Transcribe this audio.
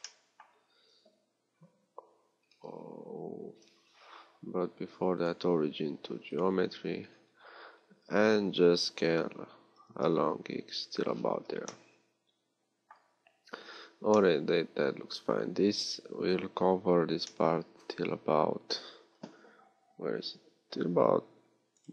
but before that, origin to geometry, and just scale along X till about there. Alright, that looks fine. This will cover this part till about, where is it? Till about